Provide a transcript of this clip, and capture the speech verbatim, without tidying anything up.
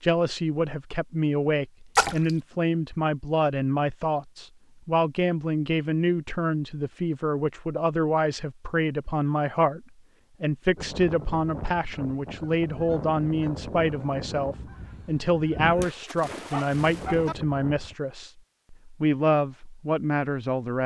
Jealousy would have kept me awake, and inflamed my blood and my thoughts, while gambling gave a new turn to the fever which would otherwise have preyed upon my heart, and fixed it upon a passion which laid hold on me in spite of myself, until the hour struck when I might go to my mistress. We love, what matters all the rest?